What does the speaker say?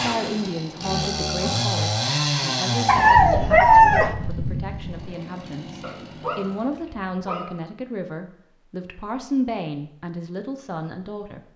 Small Indians haunted the Great Forest for the protection of the inhabitants. In one of the towns on the Connecticut River lived Parson Bain and his little son and daughter.